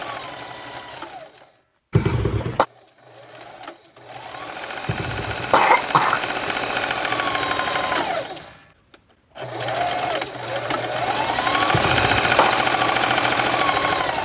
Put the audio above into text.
(no speech)